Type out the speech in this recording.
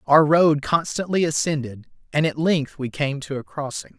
Our road constantly ascended, and at length we came to a crossing.